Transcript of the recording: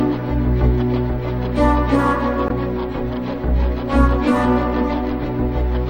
(no speech)